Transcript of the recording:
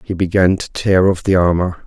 He began to tear off the armor